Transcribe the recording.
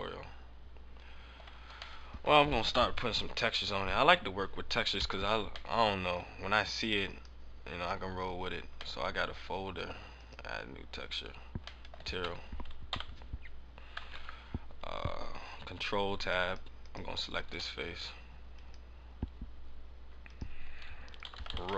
Well, I'm gonna start putting some textures on it. I like to work with textures because I don't know, when I see it, you know, I can roll with it. So I got a folder, add new texture, material, control tab. I'm gonna select this face,